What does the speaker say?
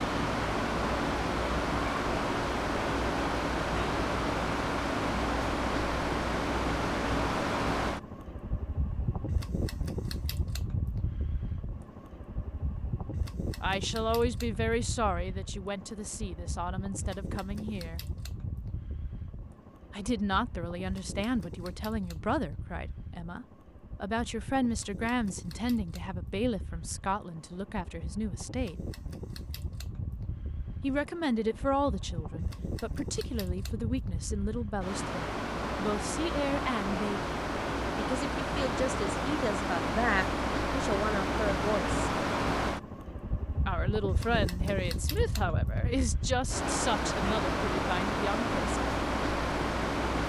I shall always be very sorry that you went to the sea this autumn instead of coming here. I did not thoroughly understand what you were telling your brother, cried Emma, about your friend Mr. Graham's intending to have a bailiff from Scotland to look after his new estate. He recommended it for all the children, but particularly for the weakness in little Bella's throat, both sea air and baby. Because if you feel just as he does about that, we shall want to hear her voice. Our little friend, Harriet Smith, however, is just such another pretty kind of young person.